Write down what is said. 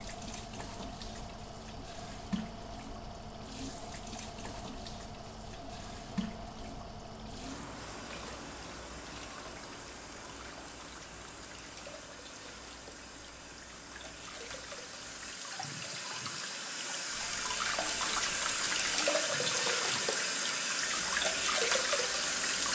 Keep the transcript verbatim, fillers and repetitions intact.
(no speech)